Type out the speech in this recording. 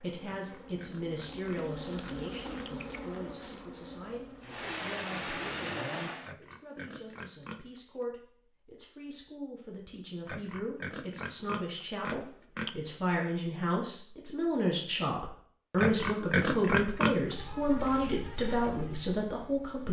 It has its ministerial association, its girls' secret society, its well-off its brotherly justice and peace court, its free school for the teaching of Hebrew, its snobbish chapel, its fire engine house, its milliner's shop, earnest work of the Coburn players, who embodied it devoutly so that the whole company